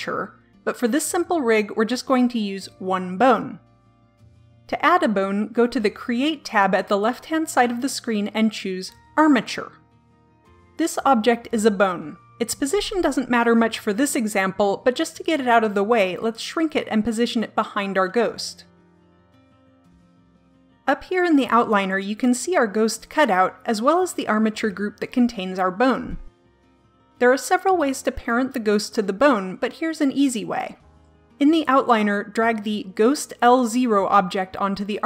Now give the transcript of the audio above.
but for this simple rig, we're just going to use one bone. To add a bone, go to the Create tab at the left-hand side of the screen and choose Armature. This object is a bone. Its position doesn't matter much for this example, but just to get it out of the way, let's shrink it and position it behind our ghost. Up here in the outliner, you can see our ghost cutout, as well as the armature group that contains our bone. There are several ways to parent the ghost to the bone, but here's an easy way. In the outliner, drag the Ghost L0 object onto the